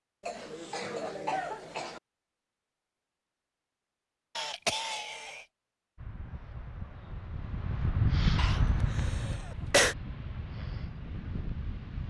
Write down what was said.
(no speech)